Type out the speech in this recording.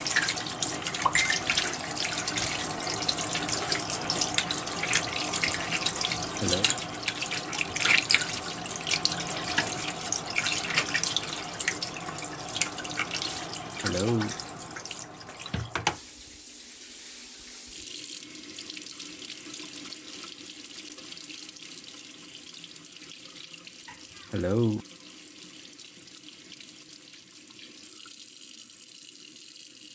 Hello? Hello? Hello?